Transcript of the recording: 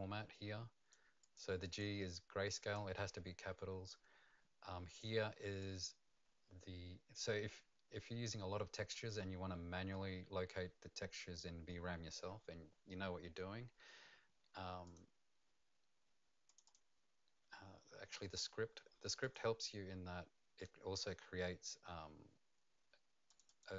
format here. So the G is grayscale, it has to be capitals. Here is so if you're using a lot of textures and you want to manually locate the textures in VRAM yourself and you know what you're doing, actually the script helps you in that it also creates